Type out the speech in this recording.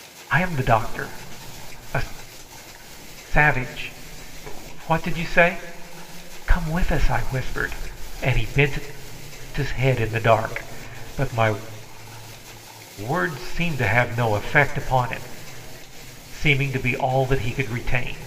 I am the doctor. A savage. What did you say? Come with us, I whispered, and he bent his head in the dark, but my words seemed to have no effect upon him, seeming to be all that he could retain.